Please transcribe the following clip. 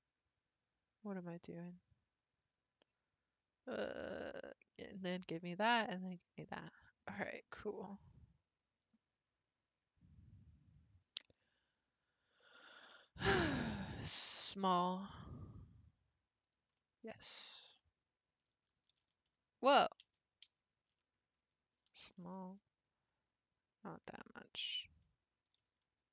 What am I doing? And then give me that, and then give me that. All right, cool. Small. Yes. Whoa. Small. Not that much.